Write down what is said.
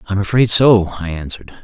"I'm afraid so," I answered.